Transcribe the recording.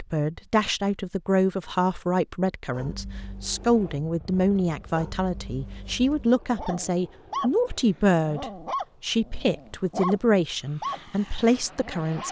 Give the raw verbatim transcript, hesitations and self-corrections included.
blackbird dashed out of the grove of half-ripe red currants, scolding with demoniac vitality, she would look up and say, "Naughty bird!" She picked with deliberation and placed the currants